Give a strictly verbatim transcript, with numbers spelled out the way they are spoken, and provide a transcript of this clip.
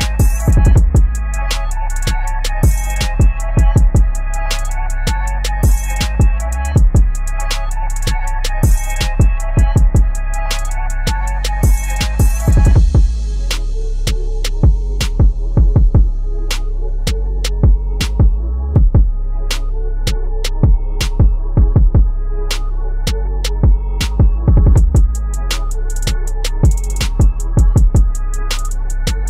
(no speech)